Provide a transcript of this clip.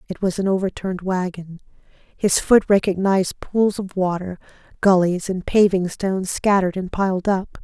It was an overturned wagon. His foot recognized pools of water, gullies, and paving stones scattered and piled up.